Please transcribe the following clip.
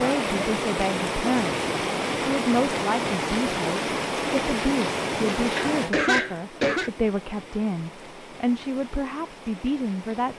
afraid to disobey her parents. She would most likely beat her. If abused, she would be sure to suffer if they were kept in, and she would perhaps be beaten for that